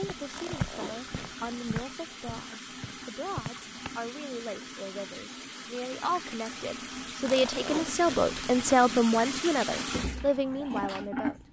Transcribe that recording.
and the preceding star on the north of Broad. The Broads are really lakes or rivers, nearly all connected, so they had taken a sailboat and sailed from one to another, living meanwhile on their boat.